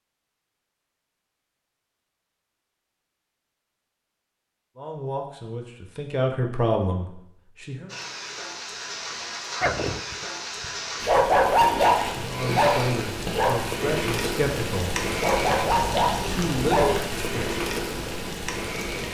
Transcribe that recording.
Long walks in which to think out her problem. She heard fresh and skeptical. Too little.